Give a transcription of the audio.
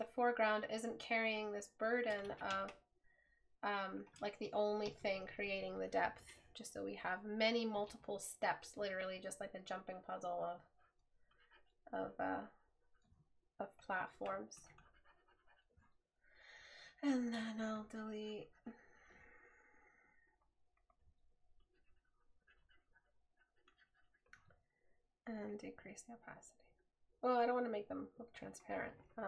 the foreground isn't carrying this burden of like the only thing creating the depth, just so we have many multiple steps, literally just like a jumping puzzle of platforms. And then I'll delete. And decrease the opacity. Well, I don't want to make them look transparent.